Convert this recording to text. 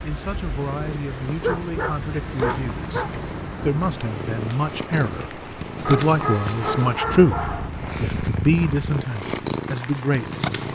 In such a variety of mutually contradictory views, there must have been much error, but likewise much truth, if it could be disentangled, as degraded.